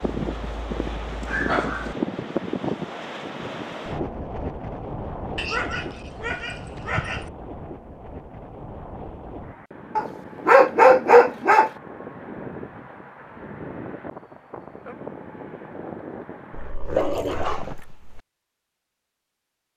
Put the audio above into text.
(no speech)